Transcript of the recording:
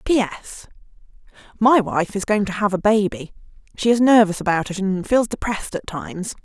P.S. My wife is going to have a baby. She is nervous about it and feels depressed at times.